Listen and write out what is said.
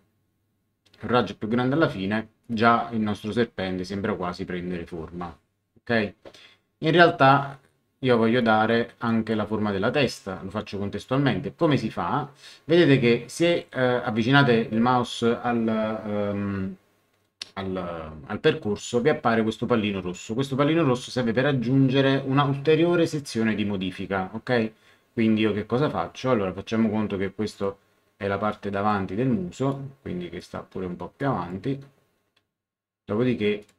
il raggio più grande alla fine, già il nostro serpente sembra quasi prendere forma, ok? In realtà io voglio dare anche la forma della testa, lo faccio contestualmente. Come si fa? Vedete che se avvicinate il mouse al percorso vi appare questo pallino rosso. Questo pallino rosso serve per aggiungere una ulteriore sezione di modifica, ok? Quindi io che cosa faccio? Allora facciamo conto che questo è la parte davanti del muso, quindi che sta pure un po' più avanti. Dopodiché